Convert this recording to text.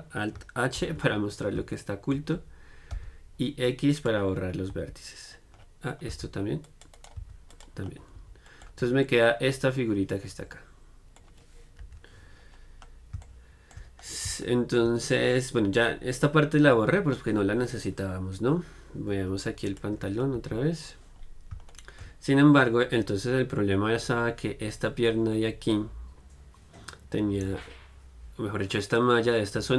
Alt H para mostrar lo que está oculto y X para borrar los vértices. Esto también. Entonces me queda esta figurita que está acá. Entonces, bueno, ya esta parte la borré porque no la necesitábamos, ¿no? Veamos aquí el pantalón otra vez. Sin embargo, entonces el problema estaba que esta pierna de aquí tenía, mejor dicho, esta malla de esta zona